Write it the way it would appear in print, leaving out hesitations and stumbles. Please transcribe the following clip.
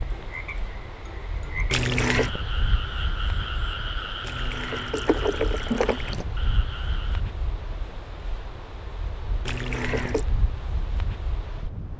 (no speech)